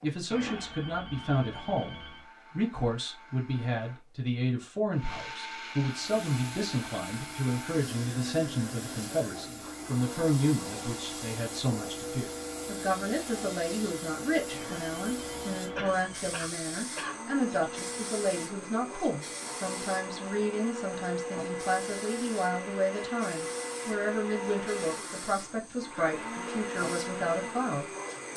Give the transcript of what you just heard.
If associates could not be found at home, recourse would be had to the aid of foreign powers, who would seldom be disinclined to encouraging the dissensions of the Confederacy from the firm union of which they had so much to fear. A governess is a lady who is not rich, said Allen, in an oracular manner, and a duchess is a lady who is not poor, sometimes reading, sometimes thinking placidly, he whiled away the time. Wherever Midwinter looked, the prospect was bright, the future was without a cloud.